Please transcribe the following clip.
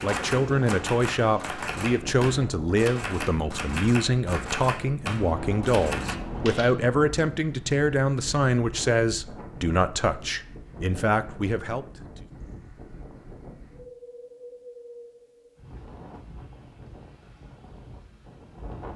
Like children in a toy shop, we have chosen to live with the most amusing of talking and walking dolls, without ever attempting to tear down the sign which says, "Do not touch." In fact, we have helped to...